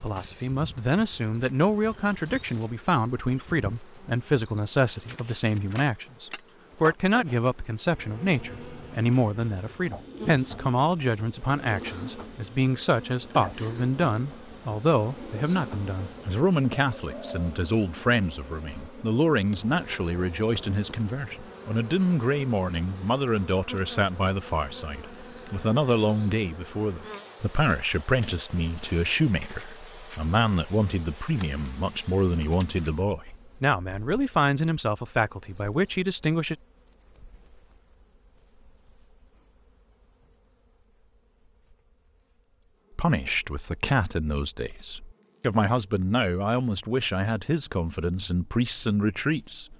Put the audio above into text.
Philosophy must then assume that no real contradiction will be found between freedom and physical necessity of the same human actions, for it cannot give up the conception of nature any more than that of freedom. Hence come all judgments upon actions as being such as ought to have been done, although they have not been done. As Roman Catholics and as old friends of Romain, the Lorings naturally rejoiced in his conversion. On a dim grey morning, mother and daughter sat by the fireside, with another long day before them. The parish apprenticed me to a shoemaker, a man that wanted the premium much more than he wanted the boy. Now man really finds in himself a faculty by which he distinguishes punished with the cat in those days. Of my husband now, I almost wish I had his confidence in priests and retreats.